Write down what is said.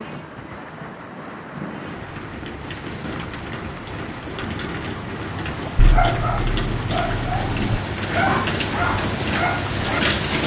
(no speech)